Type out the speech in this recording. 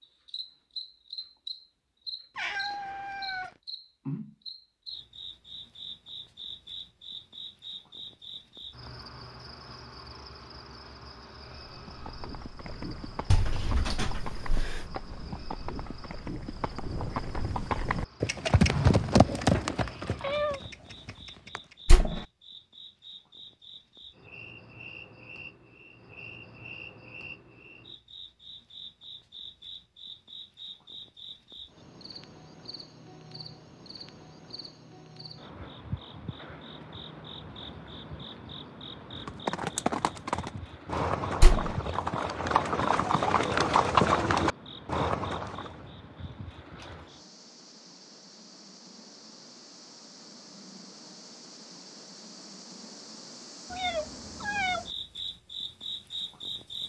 (no speech)